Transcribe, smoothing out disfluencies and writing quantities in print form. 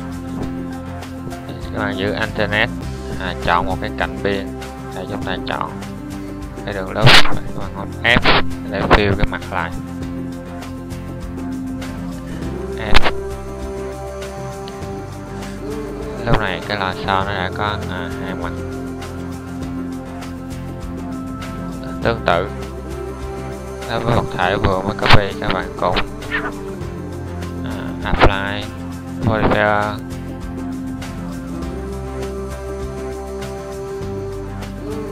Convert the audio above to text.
Các bạn giữ internet, chọn một cái cạnh biên để chúng ta chọn cái đường lớp, các bạn hốt F để fill cái mặt lại. F. Lúc này cái lò xo nó đã có hai mặt. Tương tự đối với vật thể vừa mới copy, các bạn cũng apply modifier,